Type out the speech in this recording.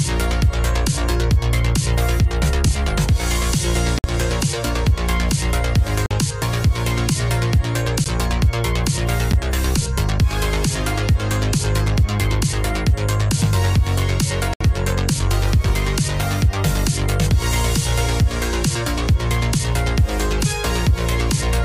(no speech)